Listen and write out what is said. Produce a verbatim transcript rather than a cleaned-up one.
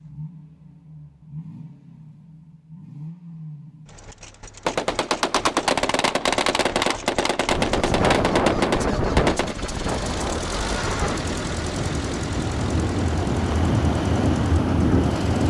(no speech)